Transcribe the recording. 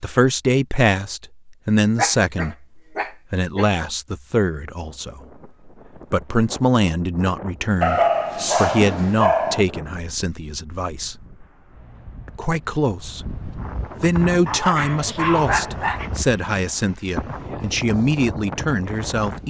The first day passed, and then the second, and at last the third also. But Prince Milan did not return, for he had not taken Hyacinthia's advice. "Quite close. Then no time must be lost," said Hyacinthia, and she immediately turned herself